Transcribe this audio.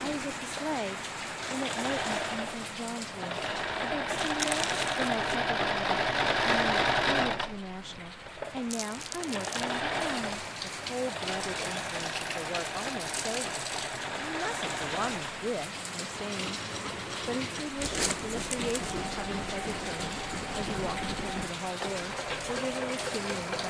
I was at the sleigh. The note and says Yankee. The big studio, the note's at the cabin. I went to the National. And now I'm working on the county. The cold-blooded influence of the work almost saved me. Nothing to wrong with this, I'm saying. But he stood wishing for Mr. Yates having a pleasant turn as he walked into the hall door, where River was sitting in the